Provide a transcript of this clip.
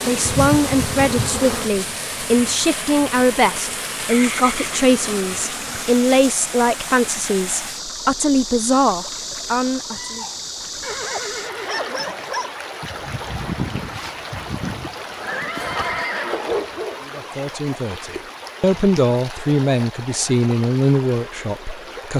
They swung and threaded swiftly, in shifting arabesque, in Gothic traceries, in lace-like fantasies, utterly bizarre, unutterly... Number 1430. Open door, 3 men could be seen in an inner workshop,